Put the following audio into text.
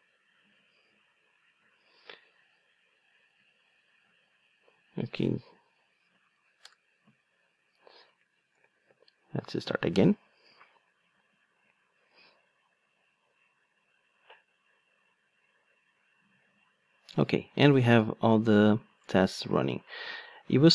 Okay, let's start again. Okay, and we have all the tests running. You will